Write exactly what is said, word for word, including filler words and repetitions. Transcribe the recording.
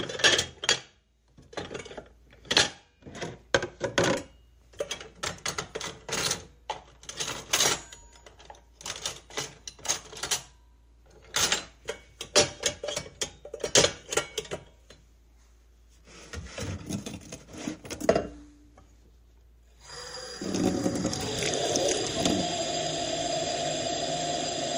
(no speech)